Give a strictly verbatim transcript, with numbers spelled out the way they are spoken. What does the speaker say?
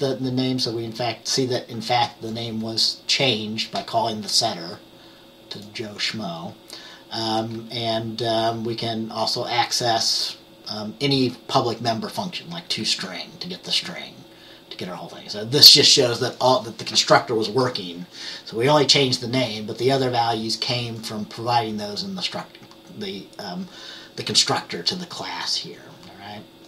the, the name, so we in fact see that in fact the name was changed by calling the setter to Joe Schmo. Um, and um, we can also access um, any public member function, like toString, to get the string, to get our whole thing. So this just shows that all that the constructor was working. So we only changed the name, but the other values came from providing those in the struct the um, the constructor to the class here. All right.